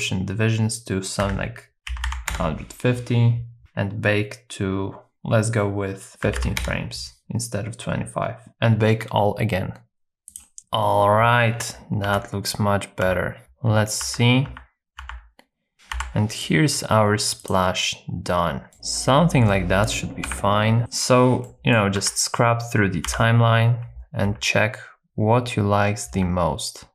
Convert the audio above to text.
divisions to something like 150 and bake to, let's go with 15 frames instead of 25 and bake all again. All right, that looks much better. Let's see. And here's our splash done. Something like that should be fine. So, just scrub through the timeline and check what you like the most.